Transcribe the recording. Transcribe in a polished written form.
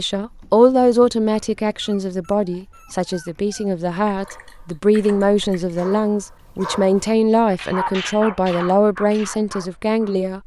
all those automatic actions of the body, such as the beating of the heart, the breathing motions of the lungs, which maintain life and are controlled by the lower brain centers of ganglia,